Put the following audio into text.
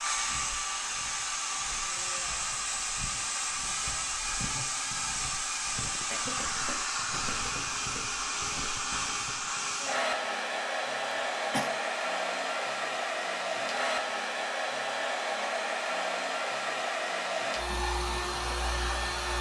(no speech)